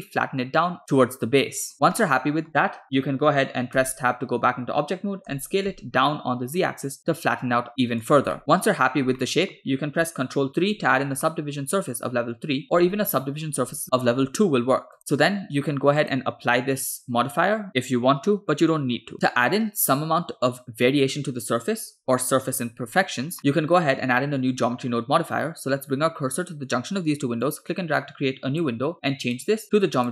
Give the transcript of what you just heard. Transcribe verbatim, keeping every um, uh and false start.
flatten it down towards the base. Once you're happy with that, you can go ahead and press tab to go back into object mode and scale it down on the z-axis to flatten out even further. Once you're happy with the shape, you can press control three to add in a subdivision surface of level three, or even a subdivision surface of level two will work. So then you can go ahead and apply this modifier if you want to, but you don't need to. To add in some amount of variation to the surface or surface imperfections, you can go ahead and add in a new geometry node modifier. So let's bring our cursor to the junction of these two windows, click and drag to create a new window and change this to the geometry